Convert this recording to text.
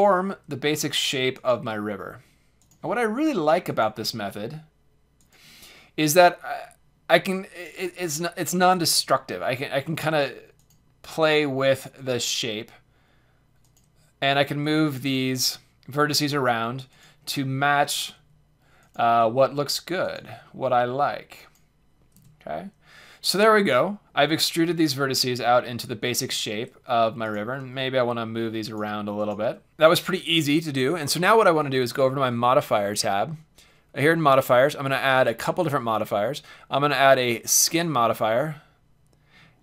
form the basic shape of my river. And what I really like about this method is that it's non-destructive. I can kind of play with the shape, and I can move these vertices around to match what looks good, what I like. Okay, so there we go. I've extruded these vertices out into the basic shape of my river, and maybe I want to move these around a little bit. That was pretty easy to do, and so now what I want to do is go over to my modifier tab. Here in modifiers, I'm going to add a couple different modifiers. I'm going to add a skin modifier,